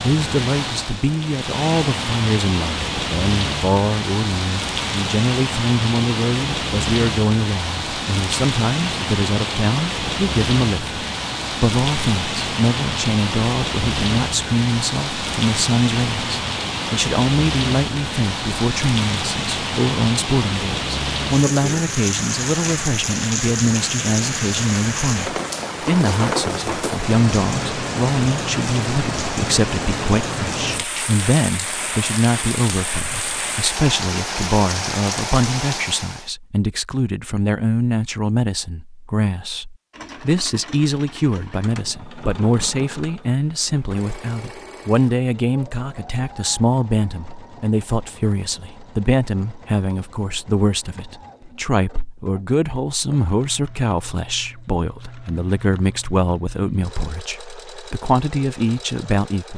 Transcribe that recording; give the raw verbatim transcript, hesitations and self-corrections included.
His delight is to be at all the fires and lives, when, far or near, we generally find him on the road as we are going along, and sometimes, if it is out of town, we give him a lift. Above all things, never chain a dog where he cannot screen himself from the sun's rays. It should only be lightly fed before training lessons or on sporting days. On the latter occasions, a little refreshment may be administered as occasion may require. In the hot season, with young dogs, raw meat should be avoided, except it be quite fresh. And then, they should not be overfed, especially if debarred of abundant exercise and excluded from their own natural medicine, grass. This is easily cured by medicine, but more safely and simply without it. One day a gamecock attacked a small bantam, and they fought furiously, the bantam having, of course, the worst of it. Tripe, or good wholesome horse or cow flesh, boiled, and the liquor mixed well with oatmeal porridge. The quantity of each about equal.